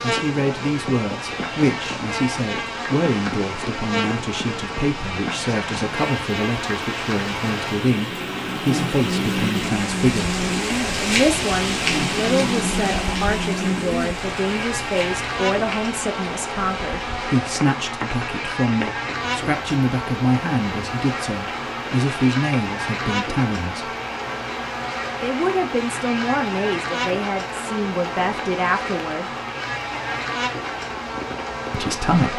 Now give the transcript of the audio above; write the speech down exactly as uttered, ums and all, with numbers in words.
as he read these words, which, as he said, were endorsed upon the outer sheet of paper which served as a cover for the letters which were enclosed within, his face became transfigured. In this one, little was said of hardships endured, the dangers faced, or the homesickness conquered. He snatched the packet from me, scratching the back of my hand as he did so, as if these nails had been talons. They would have been still more amazed if they had seen what Beth did afterward. It is time.